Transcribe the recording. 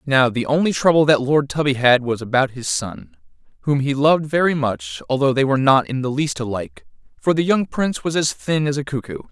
Now the only trouble that Lord Tubby had was about his son, whom he loved very much, although they were not in the least alike, for the young prince was as thin as a cuckoo,